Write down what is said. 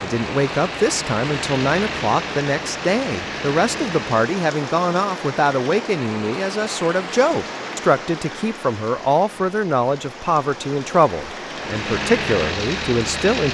I didn't wake up this time until 9 o'clock the next day, the rest of the party having gone off without awakening me as a sort of joke, instructed to keep from her all further knowledge of poverty and trouble, and particularly to instill into